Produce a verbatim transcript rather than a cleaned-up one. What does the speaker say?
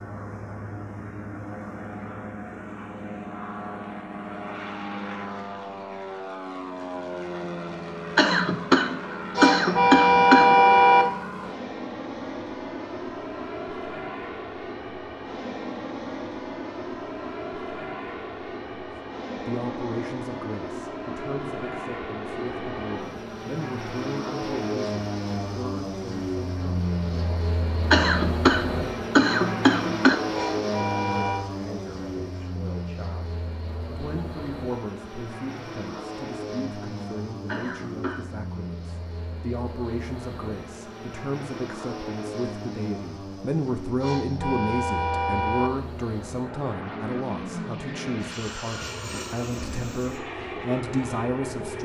The operations of grace, the terms of acceptance with the Lord, then returning to the Lord. When the reformers received thanks to dispute concerning the nature of the sacraments, the operations of grace, the terms of acceptance with the deity, men were thrown into amazement and were, during some time, at a loss how to choose their part, violent temper, and desirous of